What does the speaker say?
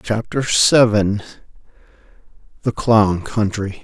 Chapter 7. The Clown Country.